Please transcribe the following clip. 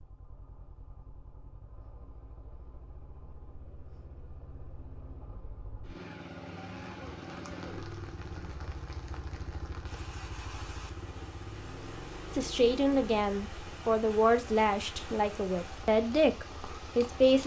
It straightened again, for the words lashed like a whip. "Said Dick, his face